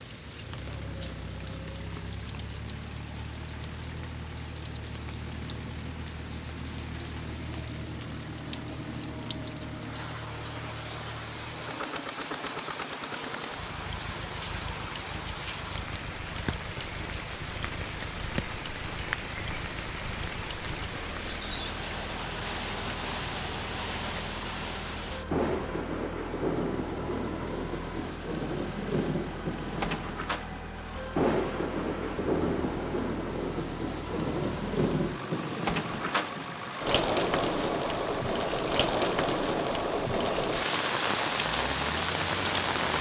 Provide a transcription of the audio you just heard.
(no speech)